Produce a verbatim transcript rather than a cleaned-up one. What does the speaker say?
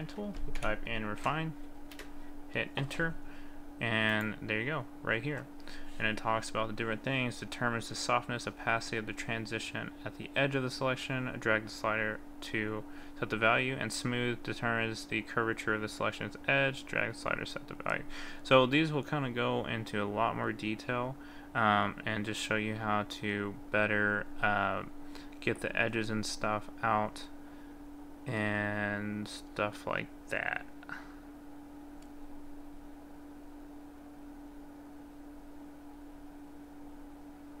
tool, you type in refine, hit enter, and there you go, right here. And it talks about the different things, determines the softness, opacity of the transition at the edge of the selection, drag the slider to set the value, and smooth determines the curvature of the selection's edge, drag the slider, set the value. So these will kind of go into a lot more detail um, and just show you how to better uh, get the edges and stuff out and stuff like that.